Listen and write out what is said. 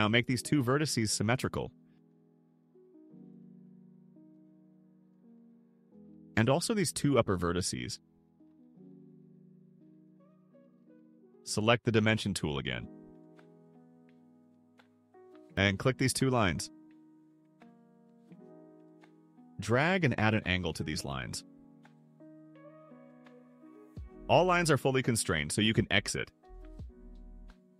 Now make these two vertices symmetrical. And also these two upper vertices. Select the Dimension tool again. And click these two lines. Drag and add an angle to these lines. All lines are fully constrained, so you can exit.